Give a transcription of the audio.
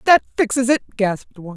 That fixes it, gasped one.